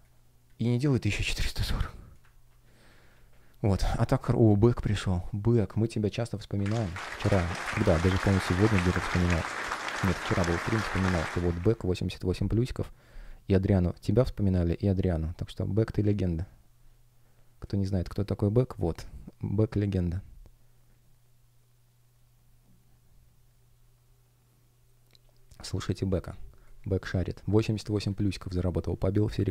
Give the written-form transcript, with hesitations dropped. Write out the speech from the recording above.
И не делает 1440. Вот, а так, о, Бэк пришел. Бэк, мы тебя часто вспоминаем. Вчера, да, даже, помню, сегодня где-то вспоминал. Нет, вчера был стрим, вспоминал, что вот Бэк 88 плюсиков и Адриану. Тебя вспоминали и Адриану. Так что Бэк, ты легенда. Кто не знает, кто такой Бэк, вот. Бэк легенда. Слушайте Бэка. Бэк шарит. 88 плюсиков заработал, побил все рекорды.